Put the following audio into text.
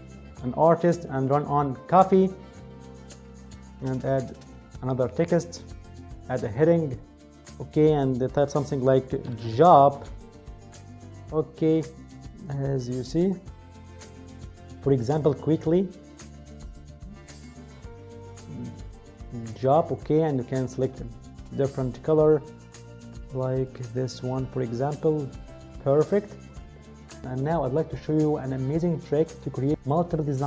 an artist and run on copy and add another text, add a heading, okay, and type something like job, okay, as you see, for example, quickly job, okay, and you can select a different color like this one, for example. Perfect. And now I'd like to show you an amazing trick to create multiple designs